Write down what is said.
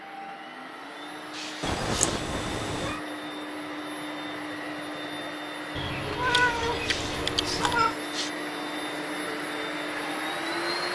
(no speech)